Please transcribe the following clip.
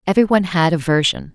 Everyone had a version.